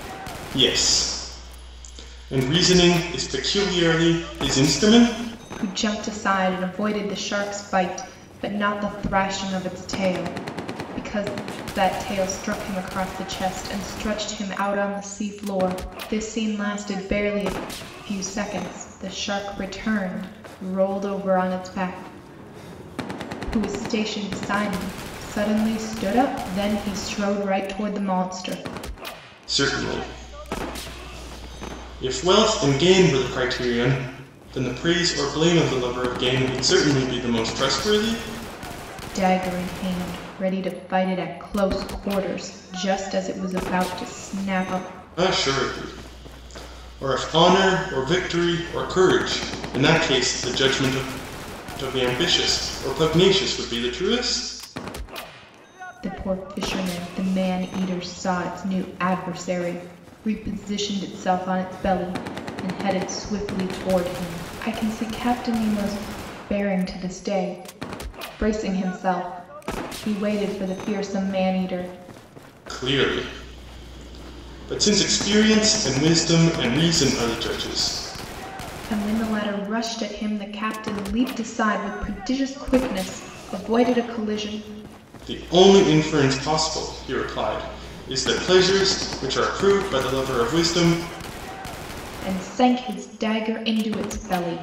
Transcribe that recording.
Yes. And reasoning is peculiarly his instrument? Who jumped aside and avoided the shark's bite, but not the thrashing of its tail, because that tail struck him across the chest and stretched him out on the sea floor. This scene lasted barely a few seconds. The shark returned, rolled over on its back. Who was stationed beside him suddenly stood up, then he strode right toward the monster. Certainly. If wealth and gain were the criterion, then the praise or blame of the lover of gain would certainly be the most trustworthy. Dagger in hand, ready to fight it at close quarters, just as it was about to snap up. Assuredly. Or if honor, or victory, or courage, in that case the judgment of the ambitious, or pugnacious would be the truest. The poor fisherman, the man-eater, saw its new adversary, repositioned itself on its belly, and headed swiftly toward him. I can see Captain Nemo's bearing to this day. Bracing himself, he waited for the fearsome man-eater. Clearly. But since experience and wisdom and reason are the judges. And when the latter rushed at him, the captain leaped aside with prodigious quickness, avoided a collision. The only inference possible, he replied, is that pleasures which are approved by the lover of wisdom, and sank his dagger into its belly.